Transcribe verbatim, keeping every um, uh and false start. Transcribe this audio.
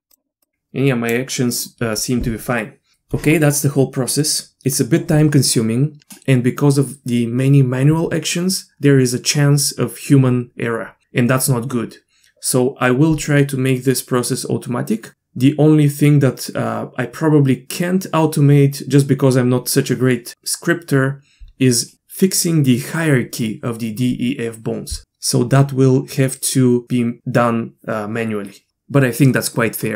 And yeah, my actions uh, seem to be fine. Okay, that's the whole process. It's a bit time consuming, and because of the many manual actions, there is a chance of human error, and that's not good. So I will try to make this process automatic. The only thing that uh, I probably can't automate, just because I'm not such a great scripter, is fixing the hierarchy of the D E F bones. So that will have to be done uh, manually. But I think that's quite fair.